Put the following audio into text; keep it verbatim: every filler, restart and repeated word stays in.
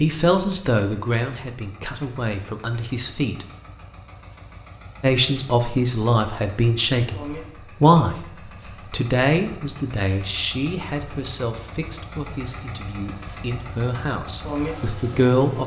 He felt as though the ground had been cut away from under his feet. The foundations of his life had been shaken. Why? Today was the day she had herself fixed for his interview in her house with the girl of